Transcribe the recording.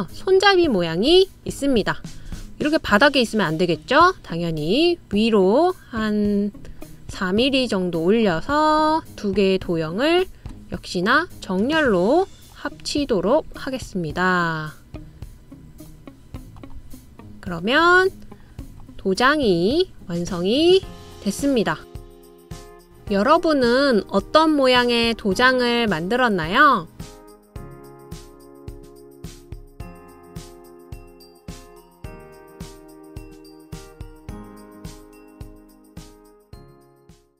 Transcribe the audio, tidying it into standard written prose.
손잡이 모양이 있습니다. 이렇게 바닥에 있으면 안 되겠죠? 당연히 위로 한 4mm 정도 올려서 두 개의 도형을 역시나 정렬로 합치도록 하겠습니다. 그러면 도장이 완성이 됐습니다. 여러분은 어떤 모양의 도장을 만들었나요?